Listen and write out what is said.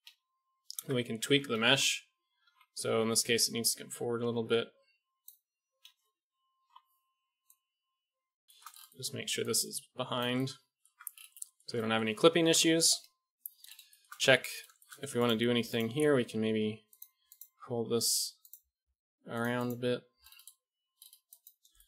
Then we can tweak the mesh. So in this case, it needs to come forward a little bit. Just make sure this is behind so we don't have any clipping issues. Check if we want to do anything here. We can maybe pull this around a bit.